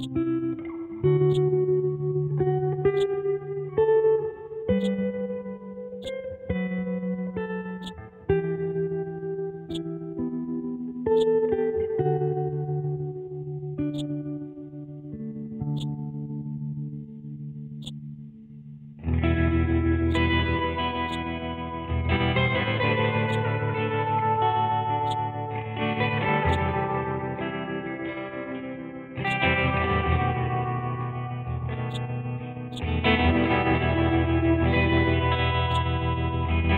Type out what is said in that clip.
(no speech)